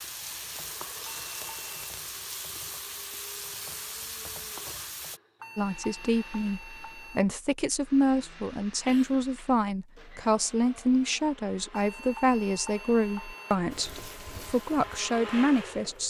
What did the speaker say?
Light is deepening, and thickets of myrtle and tendrils of vine cast lengthening shadows over the valley as they grew. Right, for Gluck showed manifest